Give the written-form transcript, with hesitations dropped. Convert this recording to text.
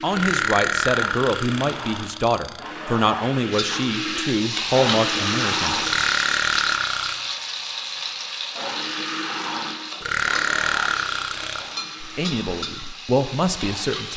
On his right sat a girl who might be his daughter, for not only was she, too, hallmark American. Amiable of you. Well, must be a certainty.